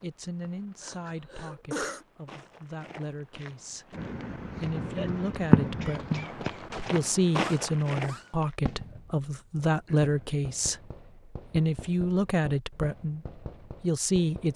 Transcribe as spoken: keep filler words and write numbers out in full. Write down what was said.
It's in an inside pocket of that letter case. And if you look at it, but you'll see it's in order. Pocket of that letter case. And if you look at it, Breton, you'll see it's